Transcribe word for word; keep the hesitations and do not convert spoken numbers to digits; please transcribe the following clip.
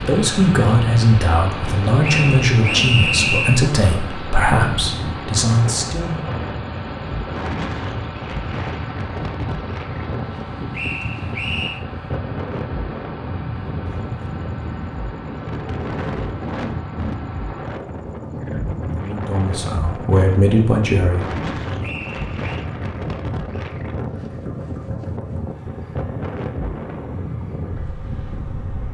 Those whom God has endowed with a larger measure of genius will entertain, perhaps, designs still more. Were admitted by jury.